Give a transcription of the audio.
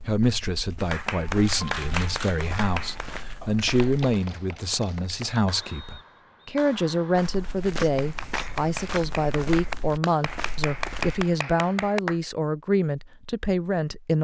Her mistress had died quite recently in this very house, and she remained with the son as his housekeeper. Carriages are rented for the day, bicycles by the week or month, or if he is bound by lease or agreement to pay rent in